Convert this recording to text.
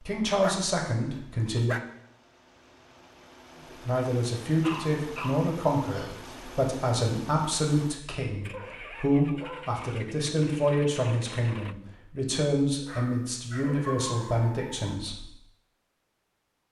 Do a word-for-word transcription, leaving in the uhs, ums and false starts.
King Charles the Second continued, neither as a fugitive nor a conqueror, but as an absolute king, who, after a distant voyage from his kingdom, returns amidst universal benedictions.